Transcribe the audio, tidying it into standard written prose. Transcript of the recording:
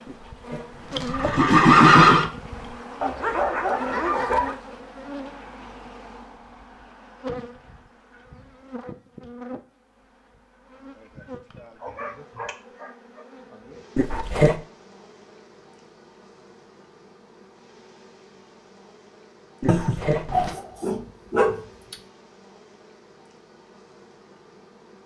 (no speech)